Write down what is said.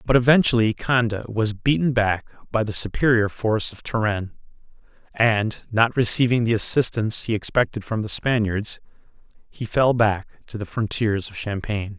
But eventually Khanda was beaten back by the superior force of Turenne, and, not receiving the assistance he expected from the Spaniards, he fell back to the frontiers of Champagne.